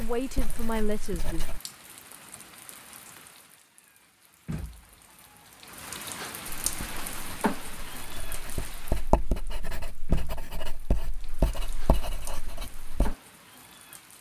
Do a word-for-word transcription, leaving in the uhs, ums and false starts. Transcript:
waited for my letters with